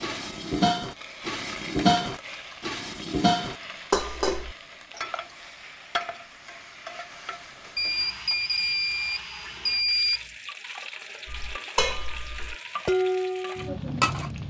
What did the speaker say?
(no speech)